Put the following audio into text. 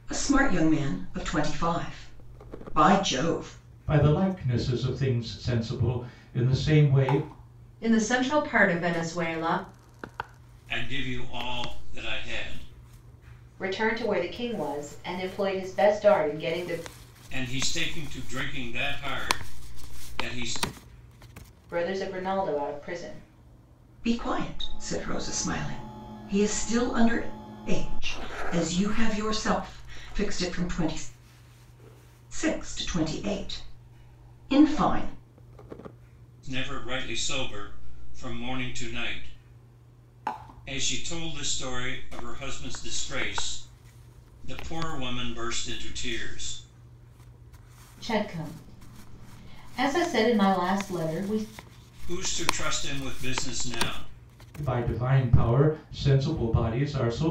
A smart young man of 25. By Jove! By the likenesses of things sensible, in the same way. In the central part of Venezuela. I'd give you all that I had. Returned to where the king was, and employed his best art in getting the... And he's taking to drinking that hard that he's... Brothers of Ronaldo out of prison. Be quiet, said Rosa, smiling. He is still under age, as you have yourself fixed it from 26 to 28. In fine. Never rightly sober from morning to night. As she told the story of her husband's disgrace, the poor woman burst into tears. Chedcombe. As I said in my last letter, Who's to trust him with business now? By divine power, sensible bodies are so